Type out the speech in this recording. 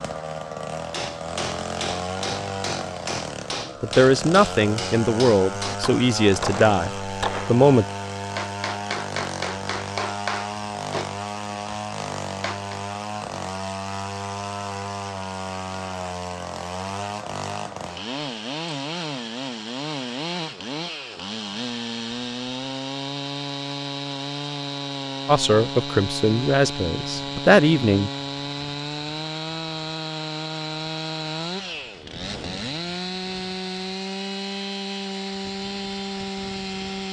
But there is nothing in the world so easy as to die. The moment saucer of crimson raspberries. That evening,